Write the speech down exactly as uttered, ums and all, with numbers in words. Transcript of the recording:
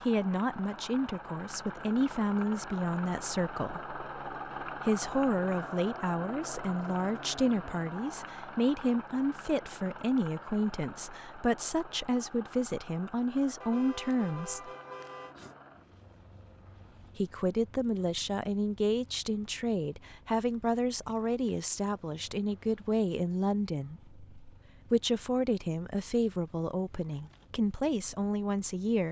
He had not much intercourse with any families beyond that circle. His horror of late hours and large dinner parties made him unfit for any acquaintance but such as would visit him on his own terms. He quitted the militia and engaged in trade, having brothers already established in a good way in London, which afforded him a favourable opening. He can place only once a year,